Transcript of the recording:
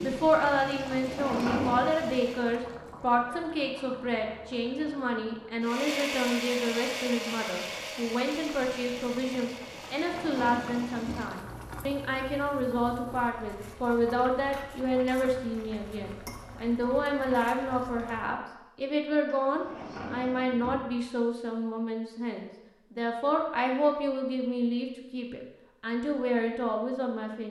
Before Aladdin went home, he called at a baker's, bought some cakes of bread, changed his money, and on his return gave the rest to his mother, who went and purchased provisions enough to last them some time. I cannot resolve to part with, for without that you had never seen me again. And though I am alive now perhaps, if it were gone, I might not be so some moments hence. Therefore, I hope you will give me leave to keep it, and to wear it always on my finger.